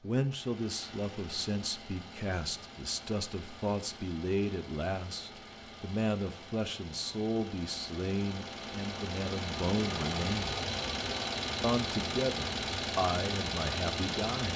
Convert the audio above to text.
When shall this slough of sense be cast, this dust of thoughts be laid at last, the man of flesh and soul be slain, and the man of bone remain? Gone together, I and my happy guide.